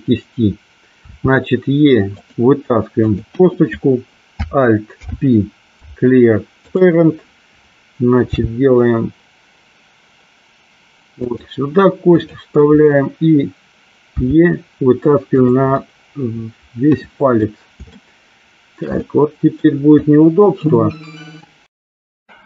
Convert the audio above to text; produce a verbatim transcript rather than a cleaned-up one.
ввести. Значит, E вытаскиваем косточку, Alt-P, Clear Parent. Значит, делаем вот сюда кость вставляем и E вытаскиваем на весь палец. Так, вот теперь будет неудобство.